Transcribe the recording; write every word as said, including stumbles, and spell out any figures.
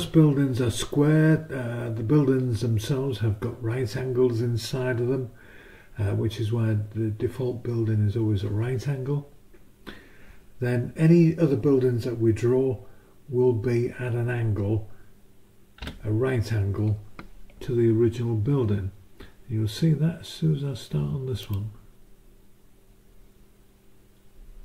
buildings are square. Uh, the buildings themselves have got right angles inside of them, uh, which is why the default building is always a right angle. Then any other buildings that we draw will be at an angle, a right angle, to the original building. You'll see that as soon as I start on this one.